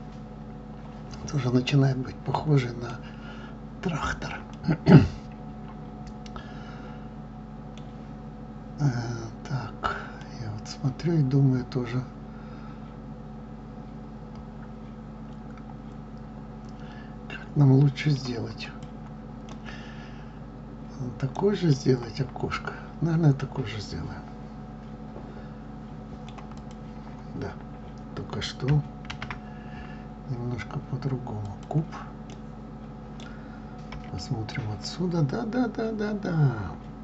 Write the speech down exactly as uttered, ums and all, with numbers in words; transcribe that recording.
тоже начинает быть похоже на трактор. Так, я вот смотрю и думаю тоже. Как нам лучше сделать? Такое же сделать окошко. Наверное, такое же сделаем. Да, только что немножко по-другому. Куб. Посмотрим отсюда. Да, да, да, да, да.